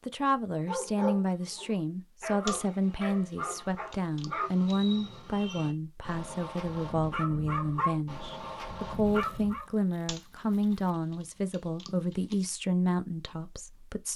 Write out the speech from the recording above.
The traveler, standing by the stream, saw the 7 pansies swept down, and one by one pass over the revolving wheel and vanish. The cold, faint glimmer of coming dawn was visible over the eastern mountain tops, but